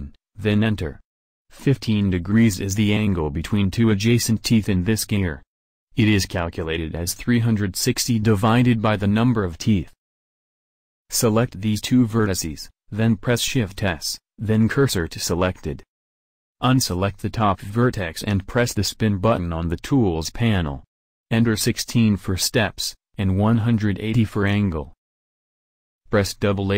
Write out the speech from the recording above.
then enter. 15 degrees is the angle between two adjacent teeth in this gear. It is calculated as 360 divided by the number of teeth. Select these two vertices, then press Shift S, then cursor to selected. Unselect the top vertex and press the spin button on the Tools panel. Enter 16 for steps, and 180 for angle. Press double